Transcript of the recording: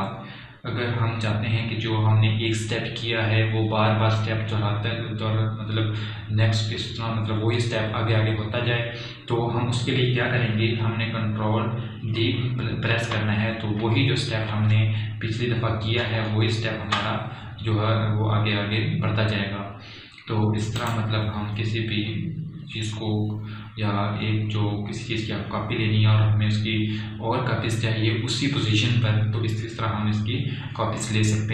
अगर हम चाहते हैं कि जो हमने एक स्टेप किया है वो बार बार स्टेप दोहराता है तो मतलब नेक्स्ट इस तरह मतलब वही स्टेप आगे आगे होता जाए, तो हम उसके लिए क्या करेंगे, हमने कंट्रोल डी प्रेस करना है। तो वही जो स्टेप हमने पिछली दफ़ा किया है वही स्टेप हमारा जो है वो आगे आगे बढ़ता जाएगा। तो इस तरह मतलब हम किसी भी चीज़ को या एक जो किसी चीज़ की आप कॉपी लेनी है और हमें उसकी और कॉपीज़ चाहिए उसी पोजीशन पर, तो इस तरह हम इसकी कॉपीज़ ले सकते हैं।